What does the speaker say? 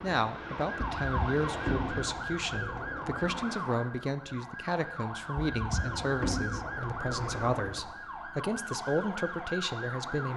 Now, about the time of Nero's cruel persecution, the Christians of Rome began to use the catacombs for meetings and services in the presence of others. Against this old interpretation, there has been a